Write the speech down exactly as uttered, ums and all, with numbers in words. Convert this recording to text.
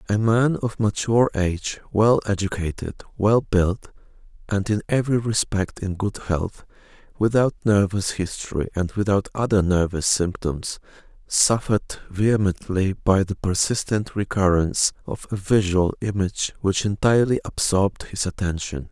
A man of mature age, well-educated, well-built, and in every respect in good health, without nervous history and without other nervous symptoms, suffered vehemently by the persistent recurrence of a visual image which entirely absorbed his attention.